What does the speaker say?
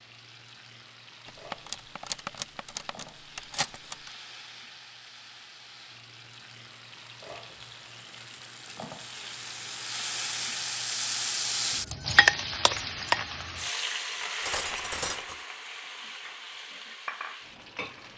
(no speech)